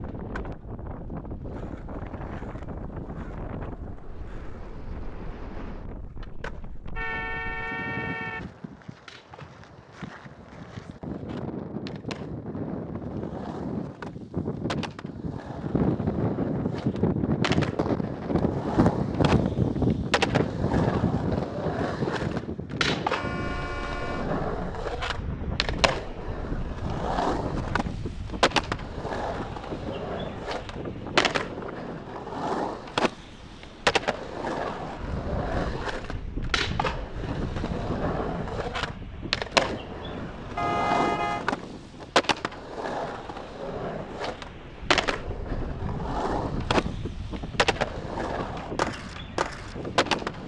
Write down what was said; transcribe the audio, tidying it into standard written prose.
(no speech)